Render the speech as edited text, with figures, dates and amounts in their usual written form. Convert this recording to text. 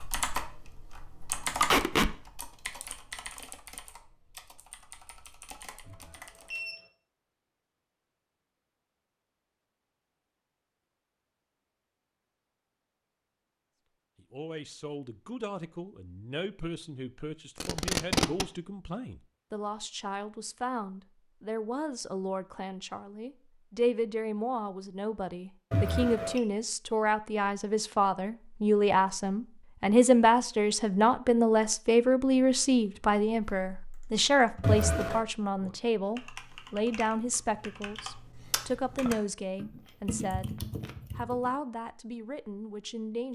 He always sold a good article, and no person who purchased from him had cause to complain. The lost child was found. There was a Lord Clancharlie. David Dirry-Moir was nobody. The king of Tunis tore out the eyes of his father, Muley Assem, and his ambassadors have not been the less favorably received by the emperor. The sheriff placed the parchment on the table, laid down his spectacles, took up the nosegay, and said, "Have allowed that to be written which endangers